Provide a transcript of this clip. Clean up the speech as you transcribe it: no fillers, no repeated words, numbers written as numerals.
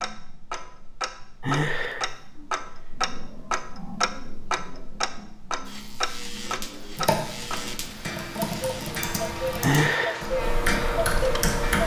(no speech)